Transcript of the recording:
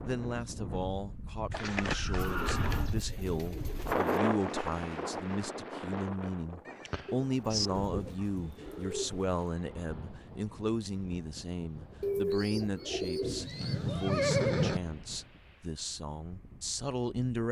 Then last of all, caught from the shores of this hill, of you, O tides, the mystic human meaning. Only by law of you, your swell and ebb, enclosing me the same, the brain that shapes, the voice that chants this song. Subtle indirect